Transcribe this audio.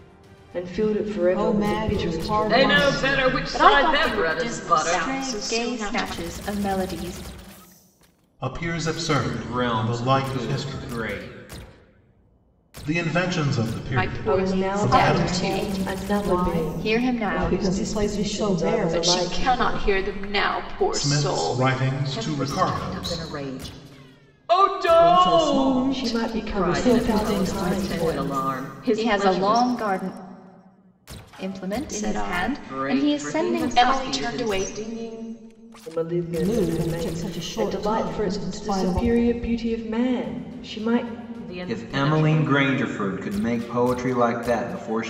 and filled it forever with bitterness. They know better which side their bread is butter. Gay snatches of melodies. Appears absurd in the light of history. Great. The inventions of the period. I was now hear him now. Because this place is so bare, but she cannot hear them now, poor soul. Smith's writings to Ricardo's. Oh no! She might be covered in alarm. He has a long garden implement in his hand, and he is sending Emily turned away. The moon makes such a short delight for its superior beauty of man. She might. If Emmeline Grangerford could make poetry like that before she